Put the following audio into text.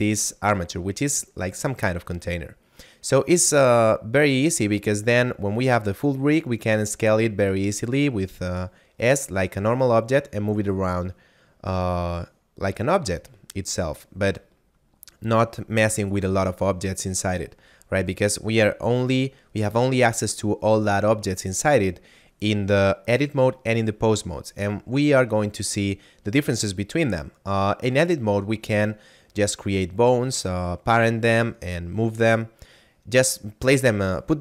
this armature, which is like some kind of container. So it's very easy, because then when we have the full rig, we can scale it very easily with S like a normal object and move it around like an object itself, but not messing with a lot of objects inside it, right? Because we have only access to all that objects inside it in the edit mode and in the pose modes, and we are going to see the differences between them. In edit mode, we can just create bones, parent them and move them, just place them, put